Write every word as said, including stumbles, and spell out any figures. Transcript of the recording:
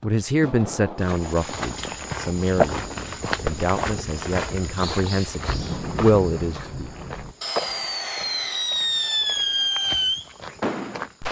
What has here been set down roughly, summarily, and doubtless as yet incomprehensibly, will, it is true,